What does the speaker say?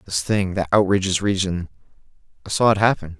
This thing, that outrageous reason. I saw it happen.